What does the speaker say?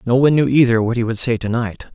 No one knew either what he would say tonight.